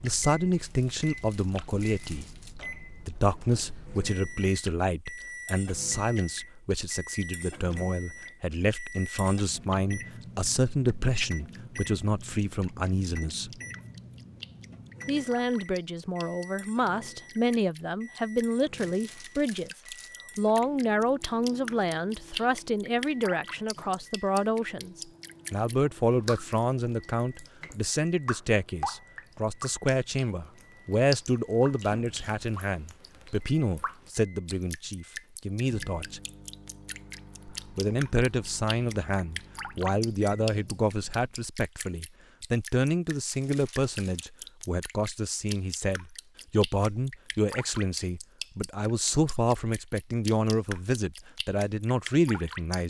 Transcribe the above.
The sudden extinction of the Mokoleeti, the darkness which had replaced the light, and the silence which had succeeded the turmoil had left in Franz's mind a certain depression which was not free from uneasiness. These land bridges, moreover, must, many of them, have been literally bridges. Long, narrow tongues of land thrust in every direction across the broad oceans. Albert, followed by Franz and the Count, descended the staircase, crossed the square chamber, where stood all the bandits hat in hand. "Peppino," said the brigand chief, "give me the torch." With an imperative sign of the hand, while with the other he took off his hat respectfully, then turning to the singular personage who had caused this scene, he said, "Your pardon, Your Excellency, but I was so far from expecting the honor of a visit that I did not really recognize